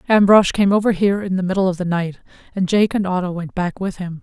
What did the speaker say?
Ambrosch came over here in the middle of the night, and Jake and Otto went back with him.